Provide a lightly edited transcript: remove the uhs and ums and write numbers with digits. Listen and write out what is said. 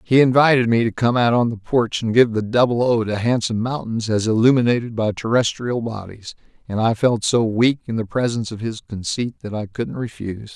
He invited me to come out on the porch and give the double O to handsome mountains as illuminated by terrestrial bodies, and I felt so weak in the presence of his conceit that I couldn't refuse.